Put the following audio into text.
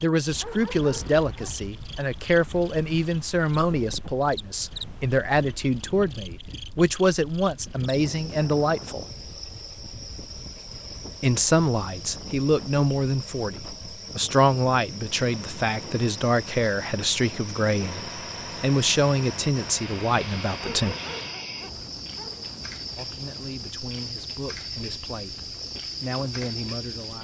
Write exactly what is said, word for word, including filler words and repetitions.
There is a scrupulous delicacy and a careful and even ceremonious politeness in their attitude toward me, which was at once amazing and delightful. In some lights he looked no more than forty. A strong light betrayed the fact that his dark hair had a streak of gray in it, and was showing a tendency to whiten about the temple. Alternately between his book and his plate, now and then he muttered aloud.